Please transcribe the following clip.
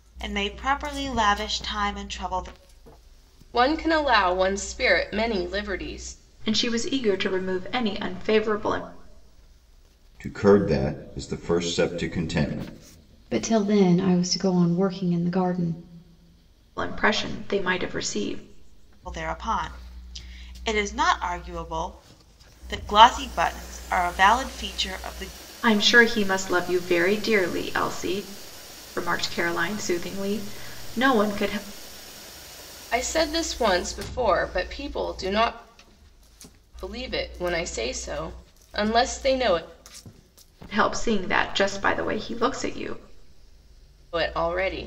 and may properly lavish time and trouble. One can allow one's spirit many liberties, and she was eager to remove any unfavorable. To curb that is the first step to contentment. But till then I was to go on working in the garden. Impression they might have received. Thereupon, it is not arguable that glossy buttons are a valid feature of the... "I'm sure he must love you very dearly, Elsie," remarked Caroline soothingly. "No one could have..." I said this once before, but people do not believe it when I say so, unless they know it. Help seeing that just by the way he looks at you. It already.